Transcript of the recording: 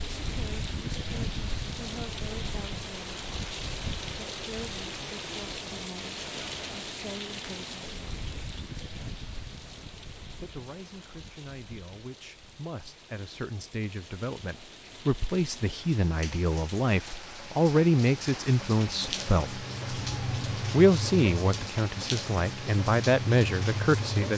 The hill goes down slowly, but slowly it does to men who stay impatient enough. But the rising Christian ideal, which must, at a certain stage of development, replace the heathen ideal of life, already makes its influence felt. We'll see what the countess is like, and by that measure the courtesy that